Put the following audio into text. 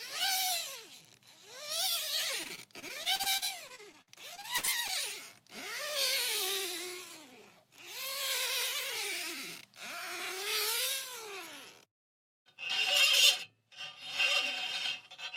(no speech)